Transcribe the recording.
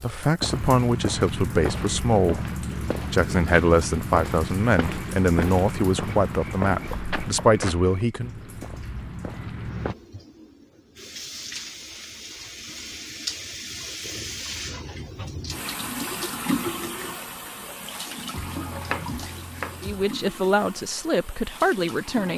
The facts upon which his hopes were based were small. Jackson had less than 5,000 men, and in the north he was wiped off the map. Despite his will, he couldn't. Which, if allowed to slip, could hardly return